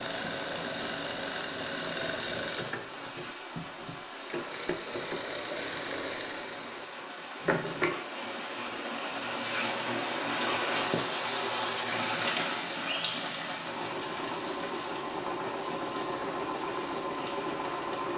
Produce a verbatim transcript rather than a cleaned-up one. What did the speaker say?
(no speech)